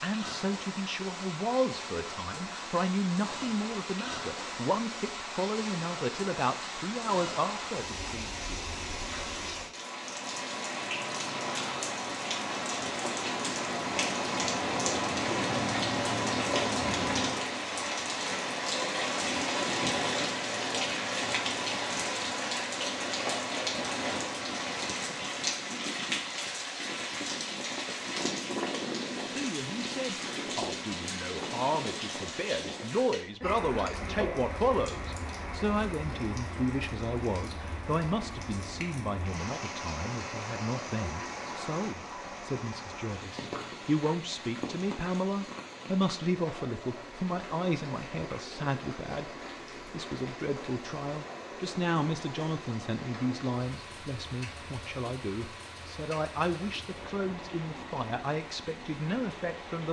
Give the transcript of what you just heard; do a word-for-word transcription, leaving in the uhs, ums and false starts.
And so to be sure I was for a time, for I knew nothing more of the matter, one fit following another, till about three hours after the deceased. Noise, but otherwise take what follows. So I went in, foolish as I was, though I must have been seen by him another time if I had not been. So, said Missus Jervis, you won't speak to me, Pamela? I must leave off a little, for my eyes and my head are sadly bad. This was a dreadful trial. Just now Mister Jonathan sent me these lines. Bless me, what shall I do? Said I, I wish the clothes in the fire. I expected no effect from the